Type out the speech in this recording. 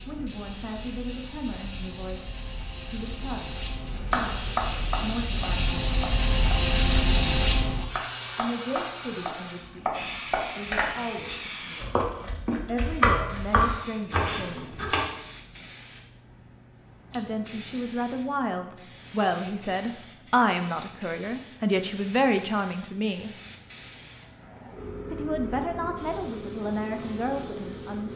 When you're born fatty, there was a tremor in your voice. He was tough, fast, mortifying. In the great city in which he lived, there was always a parade. Every day, many strangers came to see her. Evidently, she was rather wild. "Well," he said, "I am not a courier, and yet she was very charming to me." "But you had better not meddle with little American girls with an